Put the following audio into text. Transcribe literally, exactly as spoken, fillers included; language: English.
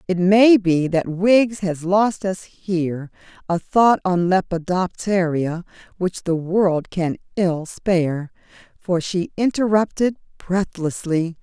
It may be that Wiggs has lost us here a thought on Lepidoptera which the world can ill spare, for she interrupted breathlessly,